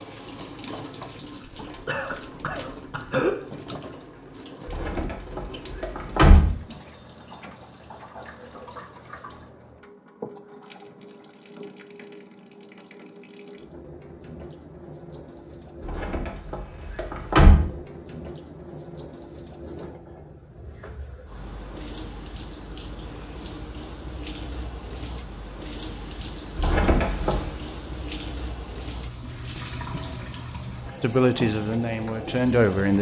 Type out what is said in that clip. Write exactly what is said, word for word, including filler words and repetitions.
The abilities of the name were turned over in the